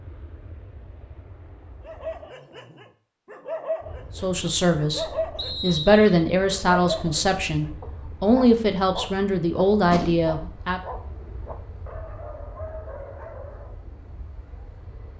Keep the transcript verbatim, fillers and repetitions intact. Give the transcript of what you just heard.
Social service is better than Aristotle's conception only if it helps render the old idea ab-